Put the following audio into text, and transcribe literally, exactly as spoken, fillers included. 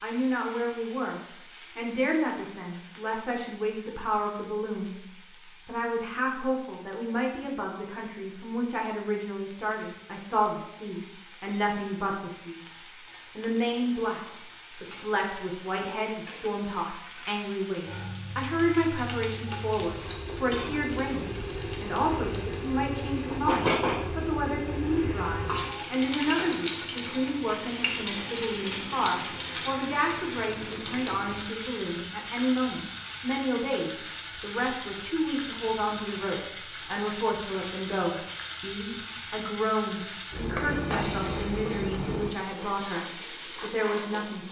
I knew not where we were, and dared not descend, lest I should waste the power of the balloon, but I was half hopeful that we might be above the country from which I had originally started. I saw the sea, and nothing but the sea, and the main black, but flecked with white heads of storm-tossed, angry waves. I hurried my preparations forward, for I feared rain, and also feared he might change his mind, but the weather continued dry, and in another week the crew's workmen had finished the balloon in the car, while the gas was ready to be turned on into the balloon at any moment. Many obeyed. The rest were too weak to hold on to the ropes, and were forced to let them go. Me? I groaned, and cursed myself for the misery into which I had brought her, but there was nothing